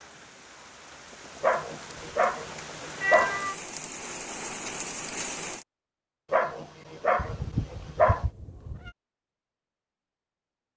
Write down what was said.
(no speech)